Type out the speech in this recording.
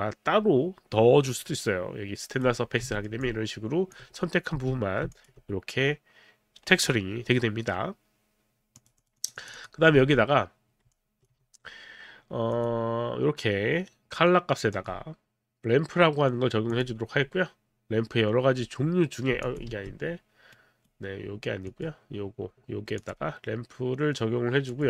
따로 넣어줄 수도 있어요. 여기 스탠다드 서페이스 하게 되면 이런 식으로 선택한 부분만 이렇게 텍스처링이 되게 됩니다. 그 다음에 여기다가 이렇게 칼라 값에다가 램프라고 하는 걸 적용해 주도록 하겠고요. 램프의 여러가지 종류 중에 이게 아닌데, 네, 요게 아니고요. 요게다가 램프를 적용을 해주고요.